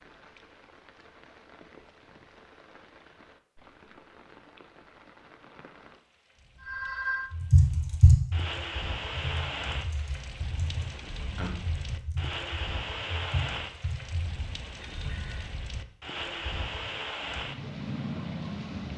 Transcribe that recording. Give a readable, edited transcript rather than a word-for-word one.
(no speech)